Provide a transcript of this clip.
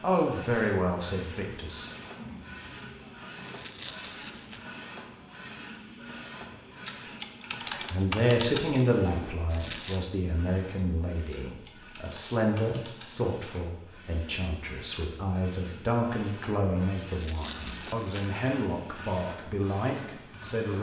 "Oh, very well," said Victus. And there, sitting in the lamplight, was the American lady, a slender, thoughtful enchantress, with eyes as dark and glowing as the wine. "Dogs in hemlock bark, belike," said